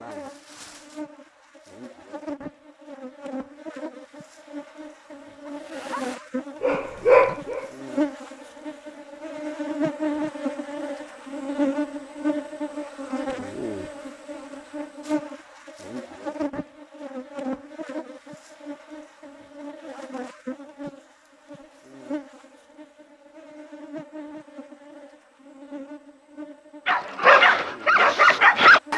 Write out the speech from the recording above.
(no speech)